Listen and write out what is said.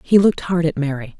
He looked hard at Mary.